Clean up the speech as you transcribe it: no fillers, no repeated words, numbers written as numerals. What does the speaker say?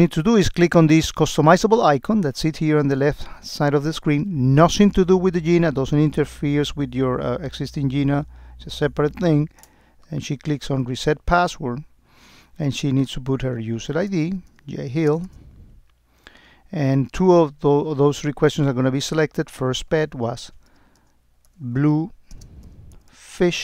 need to do is click on this customizable icon that's it here on the left side of the screen. Nothing to do with the Gina, doesn't interfere with your existing Gina, it's a separate thing. And she clicks on reset password, and she needs to put her user ID, J Hill, and two of those questions are going to be selected. First pet was blue fish.